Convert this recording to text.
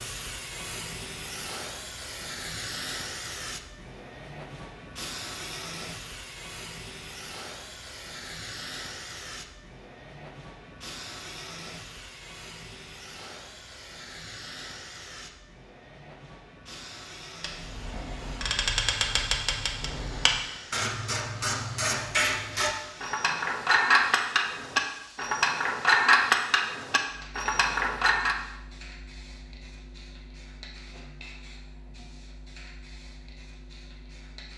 (no speech)